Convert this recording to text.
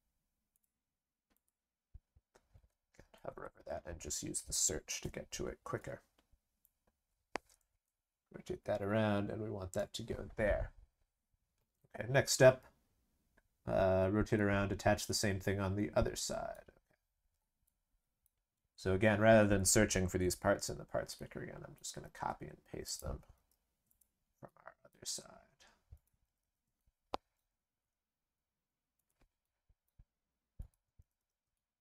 Hover over that and just use the search to get to it quicker. Rotate that around, and we want that to go there. Okay, next step, rotate around, attach the same thing on the other side. Okay. So again, rather than searching for these parts in the parts picker again, I'm just going to copy and paste them from our other side.